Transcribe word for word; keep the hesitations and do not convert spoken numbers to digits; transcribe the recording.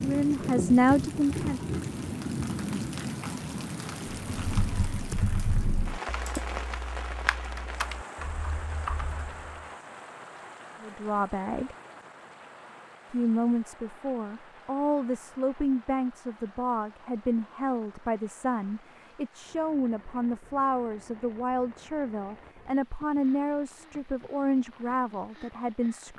Room has now been entered. The draw bag. A few moments before, all the sloping banks of the bog had been held by the sun. It shone upon the flowers of the wild chervil and upon a narrow strip of orange gravel that had been scraped